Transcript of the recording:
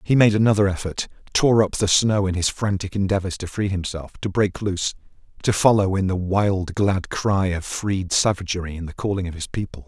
He made another effort, tore up the snow in his frantic endeavors to free himself, to break loose, to follow in the wild, glad cry of freed savagery in the calling of his people.